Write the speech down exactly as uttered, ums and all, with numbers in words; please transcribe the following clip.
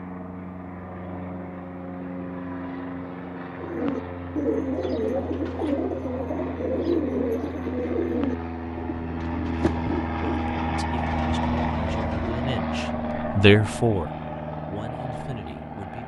Therefore, one infinity would be